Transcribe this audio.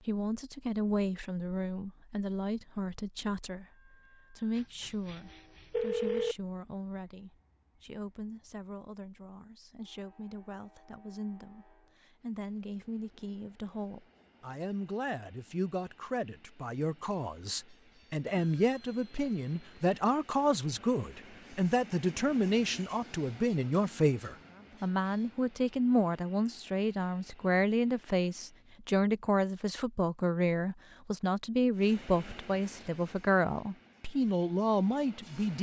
He wanted to get away from the room and the light-hearted chatter. To make sure, though she was sure already, she opened several other drawers and showed me the wealth that was in them, and then gave me the key of the hall. "I am glad if you got credit by your cause, and am yet of opinion that our cause was good, and that the determination ought to have been in your favour." A man who had taken more than one straight arm squarely in the face during the course of his football career was not to be rebuffed by a slip of a girl. Penal law might be